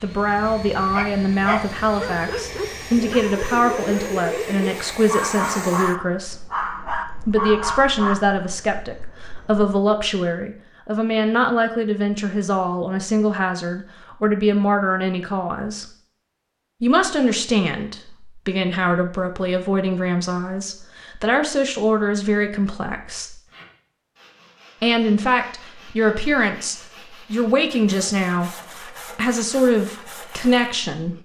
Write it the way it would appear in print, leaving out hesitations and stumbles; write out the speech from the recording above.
The brow, the eye, and the mouth of Halifax indicated a powerful intellect and an exquisite sense of the ludicrous. But the expression was that of a skeptic, of a voluptuary, of a man not likely to venture his all on a single hazard or to be a martyr in any cause. "You must understand," began Howard abruptly, avoiding Graham's eyes, "that our social order is very complex. And, in fact, your appearance, your waking just now, has a sort of connection